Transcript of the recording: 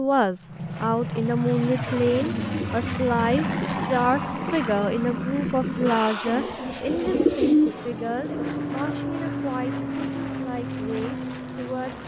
Was, out in the moonlit lane, a slight, dark figure in a group of larger, indistinct figures marching in a quiet, business-like way towards